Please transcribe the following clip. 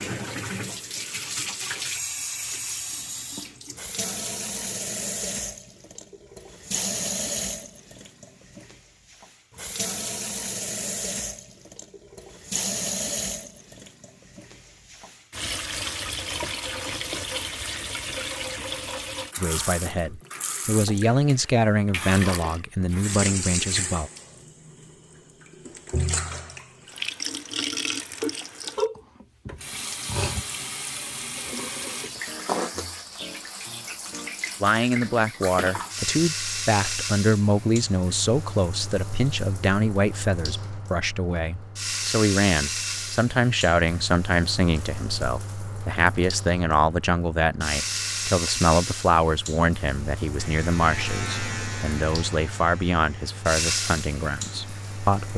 Raised by the head. There was a yelling and scattering of Vandalog in the new budding branches above. Lying in the black water, the two backed under Mowgli's nose so close that a pinch of downy white feathers brushed away. So he ran, sometimes shouting, sometimes singing to himself, the happiest thing in all the jungle that night, till the smell of the flowers warned him that he was near the marshes, and those lay far beyond his farthest hunting grounds.